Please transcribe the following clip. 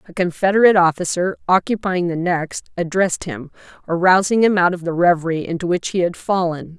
A Confederate officer occupying the next addressed him, arousing him out of the reverie into which he had fallen.